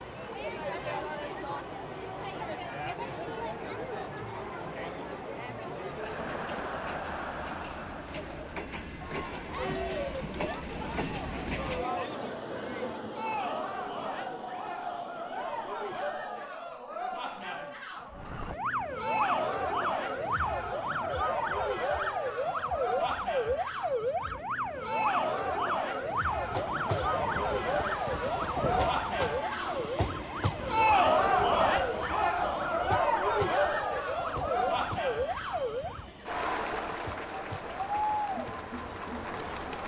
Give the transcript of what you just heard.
(no speech)